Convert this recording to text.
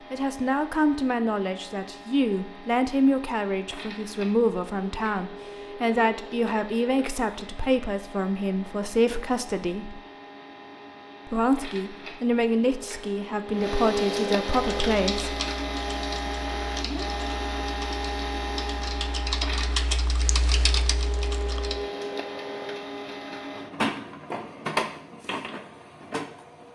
It has now come to my knowledge that you lent him your carriage for his removal from town, and that you have even accepted papers from him for safe custody. Vronsky and Magnitsky have been deported to their proper place.